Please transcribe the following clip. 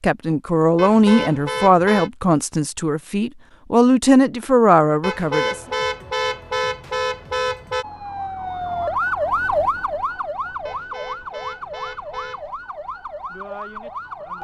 Captain Corleone and her father helped Constance to her feet, while Lieutenant de Ferrara recovered us.